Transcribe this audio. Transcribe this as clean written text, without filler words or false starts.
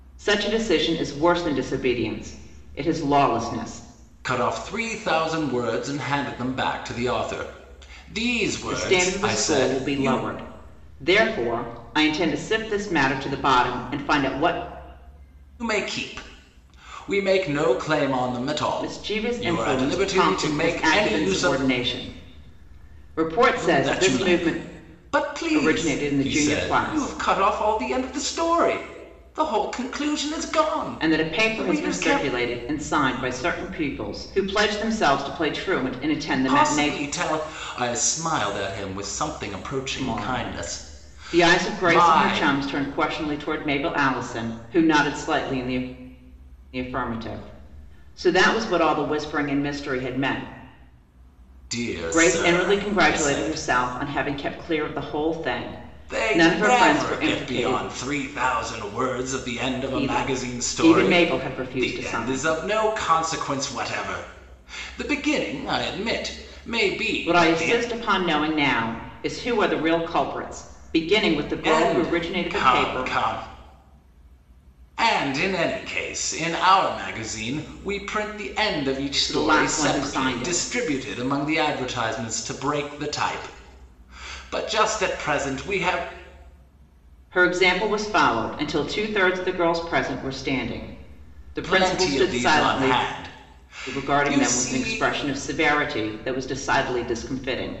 Such a decision is worse than disobedience. It is lawlessness. Cut off 3,000 words and handed them back to the author. These words, the standard of the school will be lowered. Therefore, I intend to sift this matter to the bottom and find out what you may keep. We make no claim on them at all. Mischievous influence, at liberty to make any use of insubordination. Report says that this movement originated in the junior class. You have cut off all the end of the story. The whole conclusion is gone. And that a paper has been circulated and signed by certain pupils who pledged themselves to play truant and attend the matinee. I smiled at him with something approaching kindness. The eyes of Grace and her chums turned questioningly toward Mabel Allison, who nodded slightly in the affirmative. So that was what all the whispering and mystery had meant. Dear Grace inwardly congratulated herself on having kept clear of the whole thing. None of her friends were implicated. Beyond 3,000 words at the end of a magazine story. Even Mabel had refused to sign. The end is of no consequence whatever. The beginning, I admit, may be. What I insist upon knowing now is who are the real culprits, beginning with the girl who originated the paper. And in any case, in our magazine, we print the end of each story separately, distributed among the advertisements to break the type. But just at present, we have... Her example was followed until 2/3 of the girls present were standing. The principal stood silently, regarding them with an expression of severity that was decidedly discomfiting.